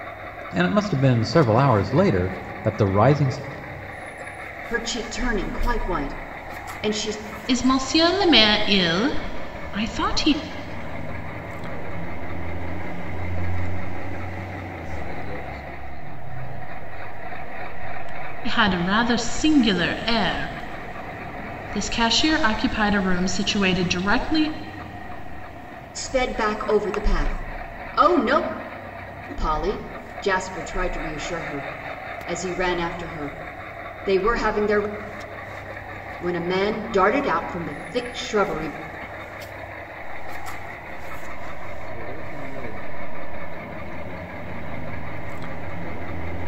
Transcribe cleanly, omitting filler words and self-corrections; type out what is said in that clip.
And it must have been several hours later that the rising... Her cheek turning quite white, and she's... Is Monsieur le Maire ill? I thought he... He had a rather singular air. This cashier occupied a room situated directly... Sped back over the path. Oh, no! Polly, Jasper tried to reassure her as he ran after her. They were having their... when a man darted out from the thick shrubbery.